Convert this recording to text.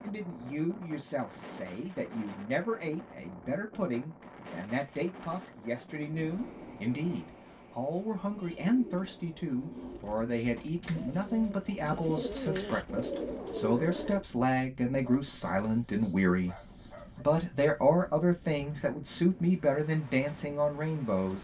When did you yourself say that you never ate a better pudding than that date puff yesterday noon? Indeed, all were hungry and thirsty too, for they had eaten nothing but the apples since breakfast, so their steps lagged and they grew silent and weary. But there are other things that would suit me better than dancing on rainbows.